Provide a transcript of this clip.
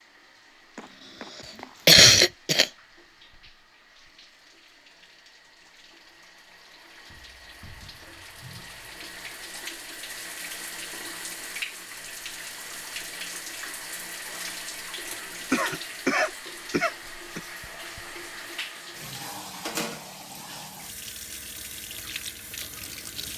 (no speech)